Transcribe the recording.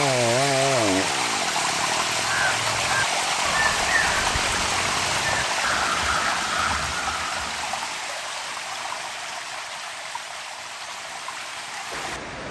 (no speech)